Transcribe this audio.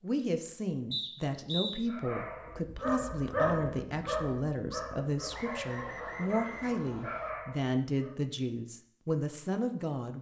We have seen that no people could possibly honor the actual letters of the scripture more highly than did the Jews. When the Son of God